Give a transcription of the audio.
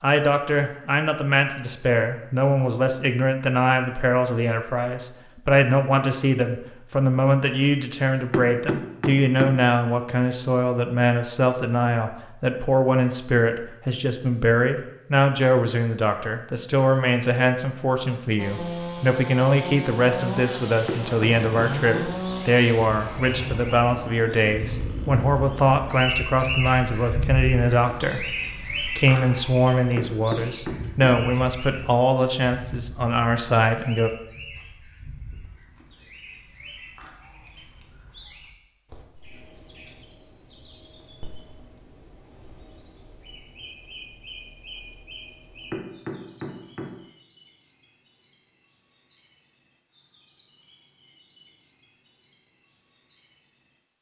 "Ay, doctor, I am not the man to despair. No one was less ignorant than I of the perils of the enterprise. But I did not want to see them, from the moment that you determined to brave them." "Do you know now in what kind of soil that man of self denial, that poor one in spirit, has just been buried?" "Now, Joe," resumed the doctor, "there still remains a handsome fortune for you; and if we can only keep the rest of this with us until the end of our trip, there you are, rich for the balance of your days." One horrible thought glanced across the minds of both Kennedy and the doctor. "Cayman swarm in these waters. No, we must put all the chances on our side and go."